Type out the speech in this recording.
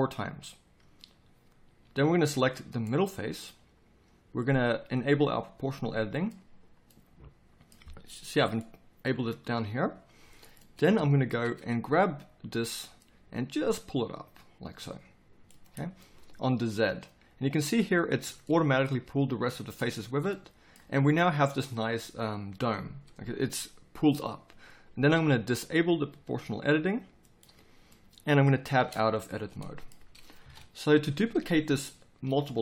times. Then we're going to select the middle face. We're going to enable our proportional editing. See, I've enabled it down here. Then I'm going to go and grab this and just pull it up like so, okay, on the Z. And you can see here it's automatically pulled the rest of the faces with it. And we now have this nice dome. Okay, it's pulled up. And then I'm going to disable the proportional editing. And I'm going to tab out of edit mode. So to duplicate this multiple